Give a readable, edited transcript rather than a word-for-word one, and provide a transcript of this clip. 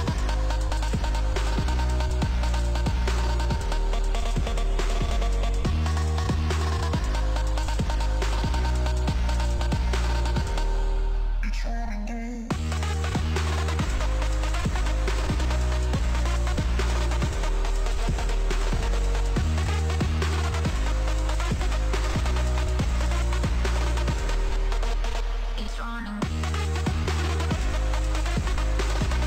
It's running.